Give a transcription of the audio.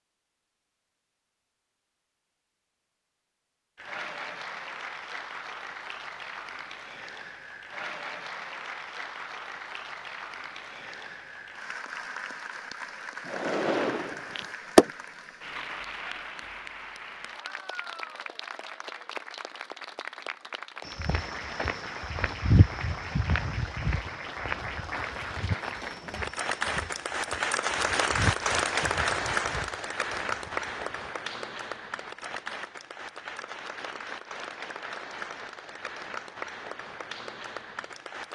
(no speech)